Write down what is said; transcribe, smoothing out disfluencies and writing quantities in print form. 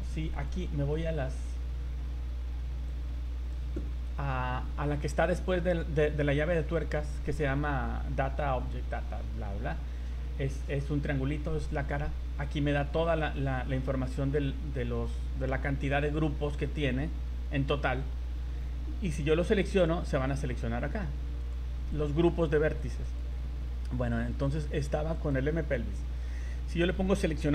Sí, aquí me voy a las... a la que está después de la llave de tuercas, que se llama Data Object Data, bla, bla. Es un triangulito, es la cara. Aquí me da toda la información de la cantidad de grupos que tiene en total. Y si yo los selecciono, se van a seleccionar acá los grupos de vértices. Bueno, entonces estaba con el M pelvis. Si yo le pongo seleccionar